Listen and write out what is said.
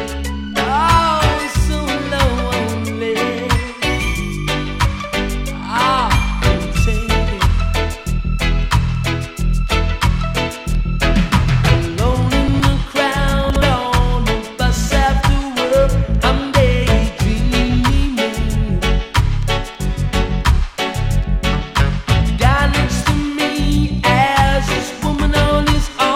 (no speech)